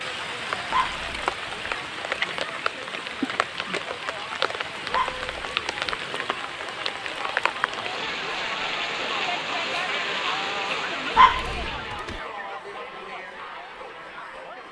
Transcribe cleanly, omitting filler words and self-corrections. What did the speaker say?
(no speech)